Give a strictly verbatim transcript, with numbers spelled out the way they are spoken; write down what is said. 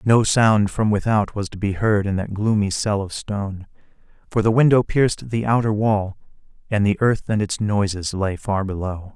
No sound from without was to be heard in that gloomy cell of stone, for the window pierced the outer wall, and the earth and its noises lay far below.